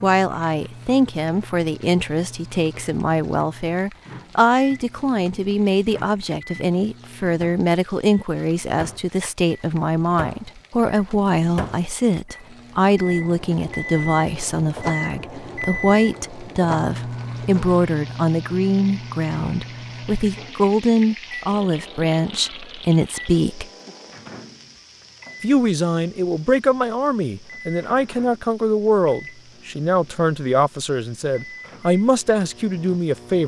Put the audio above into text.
While I thank him for the interest he takes in my welfare, I decline to be made the object of any further medical inquiries as to the state of my mind. For a while I sit, idly looking at the device on the flag, the white dove embroidered on the green ground, with the golden olive branch in its beak. If you resign, it will break up my army, and then I cannot conquer the world. She now turned to the officers and said, I must ask you to do me a favor.